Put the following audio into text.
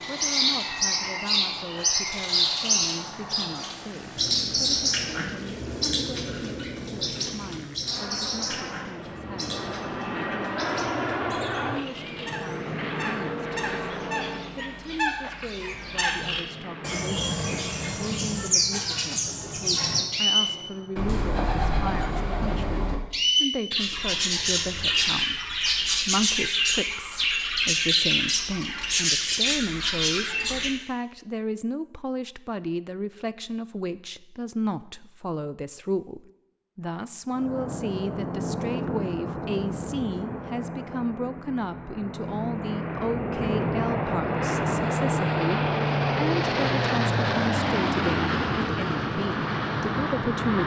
Whether or not Padredama's vegetarian experiments we cannot say, but it is certain that some day it may influence his mind, but it is not to extend his hand to fulfil the license. Almost to the time of the inmost taste. The lieutenant was grave while the others talked vivaciously, reading the Magnificat, which I asked for the removal of his fire as a punishment, and they conferred him to a better account. Monkish tricks, as they say in Spain. And experiment shows that in fact there is no polished body the reflection of which does not follow this rule. Thus one will see that the straight wave AC has become broken up into all the OKL parts successively, and that it has become straight again at NB. The good opportunity